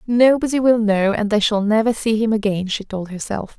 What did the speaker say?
Nobody will know and I shall never see him again, she told herself.